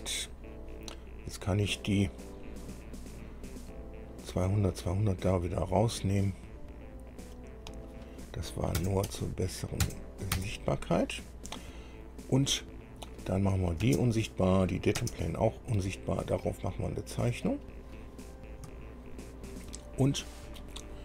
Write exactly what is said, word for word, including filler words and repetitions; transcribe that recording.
Jetzt kann ich die zweihundert, zweihundert da wieder rausnehmen. Das war nur zur besseren Sichtbarkeit. Und dann machen wir die unsichtbar, die Datumplane auch unsichtbar. Darauf machen wir eine Zeichnung. Und